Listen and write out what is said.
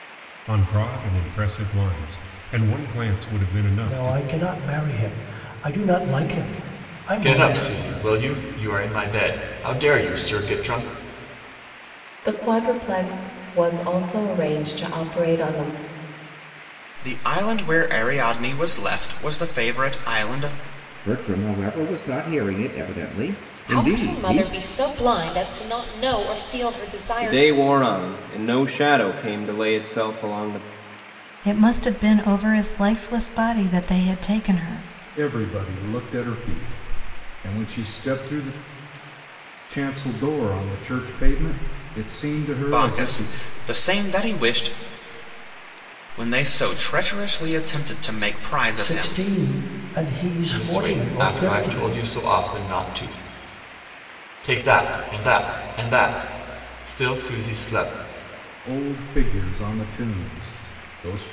on broad and impressive lines, and one glance would have been enough. No, I cannot marry him. I do not like him. Get up, Susie, will you? You are in my bed. How dare you, sir, get drunk? The quadruplex was also arranged to operate on them. The island where Ariadne was left was the favorite island of... Bertram, however, was not hearing it, evidently. How could her mother be so blind as to not know or feel her desire? The day wore on, and no shadow came to lay itself along the... It must have been over his lifeless body that they had taken her. Everybody looked at her feet, and when she stepped through the chancel door on the church pavement, it seemed to her Bacchus, the same that he wished when they so treacherously attempted to make prize of 16, him. And he's 40 after I've told you so often not to. Take that, and that, and that. Still Susie slept. Old figures on the tombs. Those